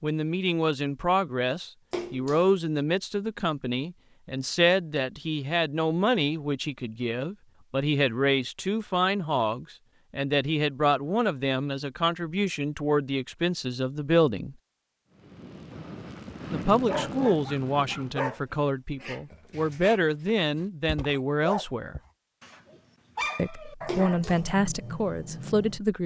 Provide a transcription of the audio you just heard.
When the meeting was in progress, he rose in the midst of the company and said that he had no money which he could give, but he had raised 2 fine hogs, and that he had brought one of them as a contribution toward the expenses of the building. The public schools in Washington for colored people were better then than they were elsewhere. Born on fantastic chords, floated to the group.